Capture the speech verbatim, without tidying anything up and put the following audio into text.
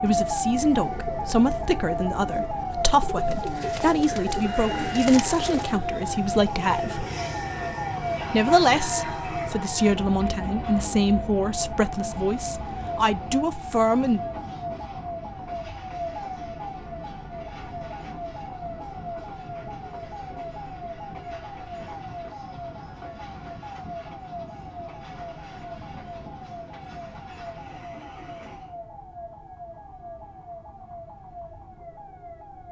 It was of seasoned oak, somewhat thicker than the other, a tough weapon, not easily to be broken even in such an encounter as he was like to have. "Nevertheless," said the Sieur de la Montaigne, in the same hoarse, breathless voice, "I do affirm and